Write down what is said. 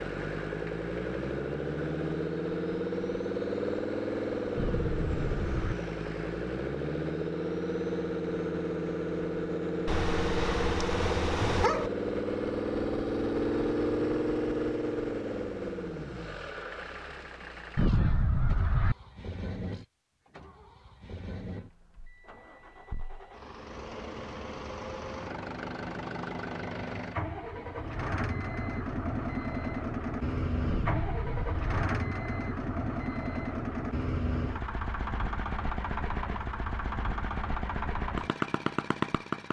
(no speech)